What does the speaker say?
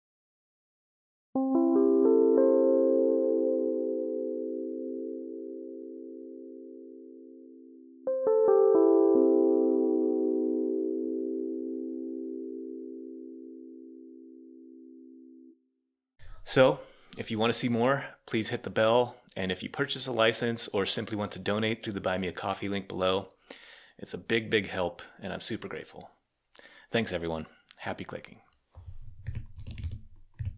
So, if you want to see more, please hit the bell, and if you purchase a license or simply want to donate through the Buy Me a Coffee link below, it's a big, big help, and I'm super grateful. Thanks, everyone. Happy clicking.